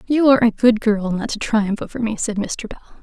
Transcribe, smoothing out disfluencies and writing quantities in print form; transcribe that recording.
"You are a good girl not to triumph over me," said Mr. Bell.